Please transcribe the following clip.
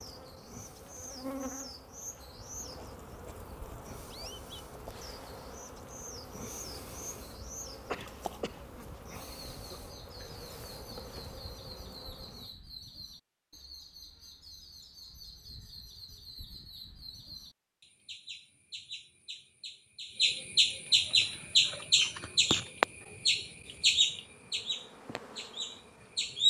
(no speech)